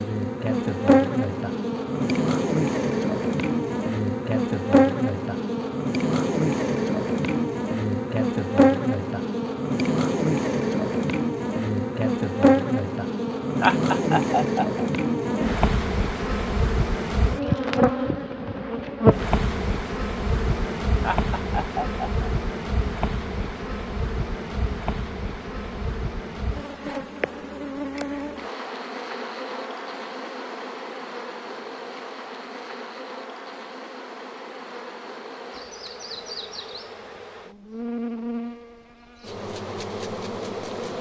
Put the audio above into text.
(no speech)